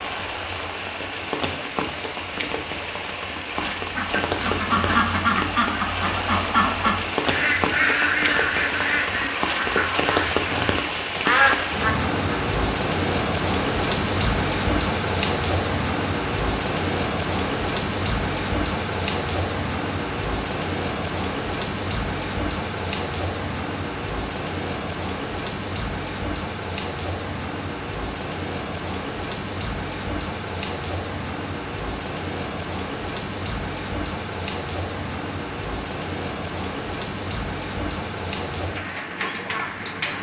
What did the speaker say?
(no speech)